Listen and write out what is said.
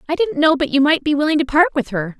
I didn't know, but you might be willing to part with her.